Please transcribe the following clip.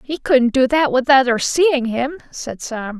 "He couldn't do that without our seeing him," said Sam.